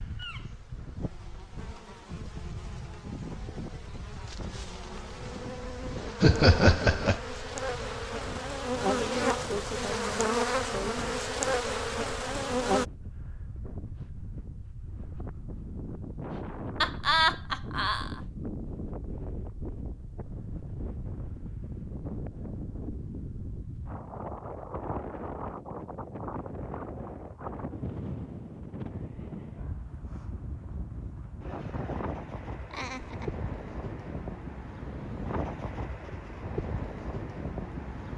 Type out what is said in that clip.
(no speech)